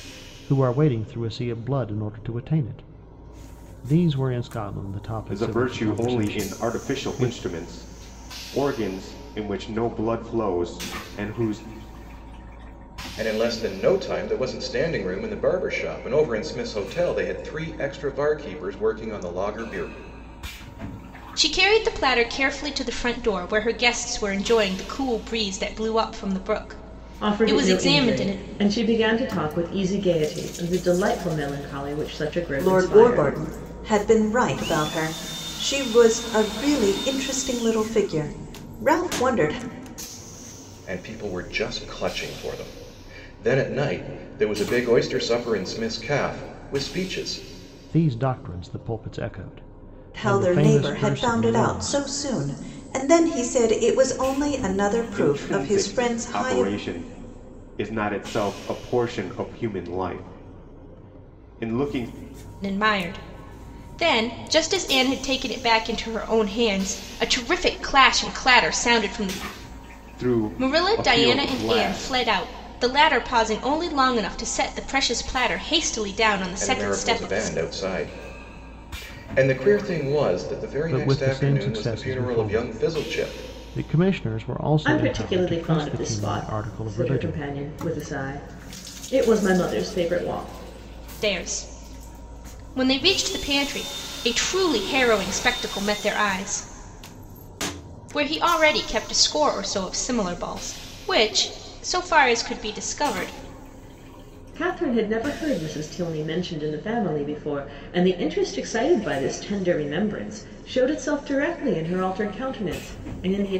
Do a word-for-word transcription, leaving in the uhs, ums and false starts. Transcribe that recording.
who are wading through a sea of blood in order to attain it. These were in Scotland the topics. Is a virtue only in artificial instruments, organs in which no blood flows, and whose... And in less than no time, there wasn't standing room in the barber shop, and over in Smith's Hotel, they had three extra barkeepers working on the lager beer. She carried the platter carefully to the front door, where her guests were enjoying the cool breeze that blew up from the brook. Offered it was no examined injury, in it, and she began to talk with easy gaiety of the delightful melancholy which such a group Lord inspired. Warburton had been right about her. She was a really interesting little figure. Ralph wondered. And people were just clutching for them. Then at night, there was a big oyster supper in Smith's Caff, with speeches. These doctrines the pulpits echoed. How their neighbor had found it out so soon, and then he said it was only another proof of his friend's high... operation is not itself a portion of human life. In looking... admired. Then, just as Anne had taken it back into her own hands, a terrific clash and clatter sounded from the... Through Marilla, Diana, and Anne fled out, the latter pausing only long enough to set the precious platter hastily down on the second step of the band outside. And the queer thing was that the very but next afternoon was the funeral of young Fizzlechip. The commissioners were also... I'm particularly fond of this spot, article of said her companion, with a sigh. It was my mother's favorite walk. Theirs. When they reached the pantry, a truly harrowing spectacle met their eyes, where he already kept a score or so of similar balls, which, so far as could be discovered... Catherine had never heard Missus Tilney mentioned in the family before, and the interest excited by this tender remembrance showed itself directly in her altered countenance, and in the